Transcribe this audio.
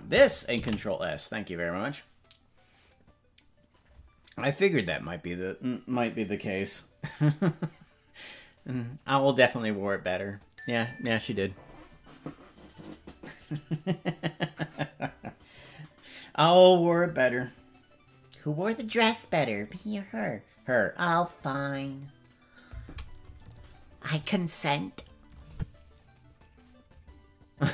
this and Control S. Thank you very much. I figured that might be the case. Owl definitely wore it better. Yeah, she did. Owl wore it better. Who wore the dress better, me or her? Her. Oh, fine. I consent.